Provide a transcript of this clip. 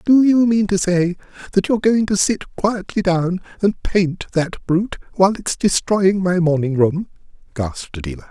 Do you mean to say that you're going to sit quietly down and paint that brute while it's destroying my morning room?" gasped Adela.